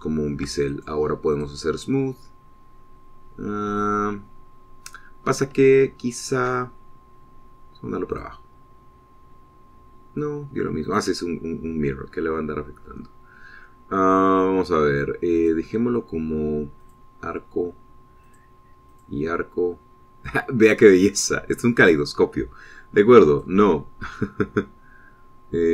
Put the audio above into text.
como un bisel. Ahora podemos hacer smooth. Pasa que quizá... Vamos a mandarlo para abajo. No, dio lo mismo. Es un mirror que le va a andar afectando. Vamos a ver. Dejémoslo como arco y arco. Vea qué belleza. Esto es un caleidoscopio. ¿De acuerdo? No.